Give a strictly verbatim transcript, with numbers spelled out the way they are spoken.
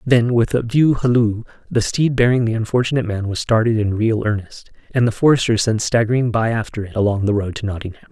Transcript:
Then, with Abdu Halu, the steed bearing the unfortunate man was started in real earnest, and the foresters sent staggering by after it along the road to Nottingham.